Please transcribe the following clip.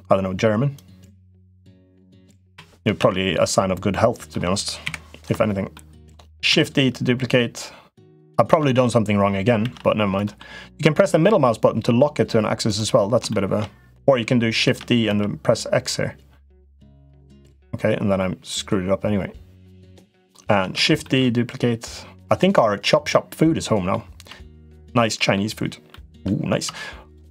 I don't know, German. Probably a sign of good health, to be honest, if anything. Shift D to duplicate. I've probably done something wrong again, but never mind. You can press the middle mouse button to lock it to an axis as well. That's a bit of a... Or you can do Shift D and then press X here. Okay, and then I screwed it up anyway. And Shift D, duplicate. I think our Chop Shop food is home now. Nice Chinese food. Ooh, nice.